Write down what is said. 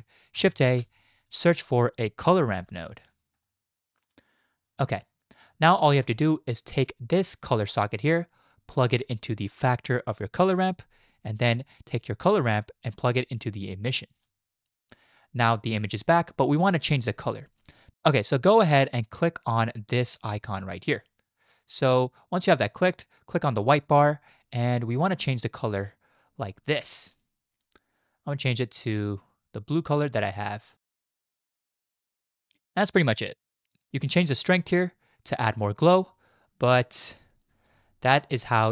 Shift-A, search for a color ramp node. Okay, now all you have to do is take this color socket here, plug it into the factor of your color ramp, and then take your color ramp and plug it into the emission. Now the image is back, but we want to change the color. Okay, so go ahead and click on this icon right here. So once you have that clicked, click on the white bar, and we want to change the color like this. I'm going to change it to the blue color that I have. That's pretty much it. You can change the strength here to add more glow, but that is how